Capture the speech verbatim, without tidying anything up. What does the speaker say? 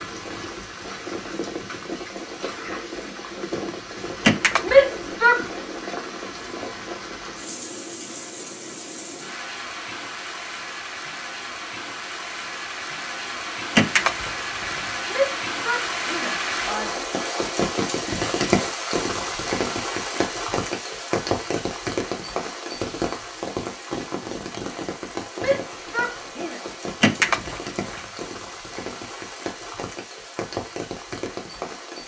(no speech)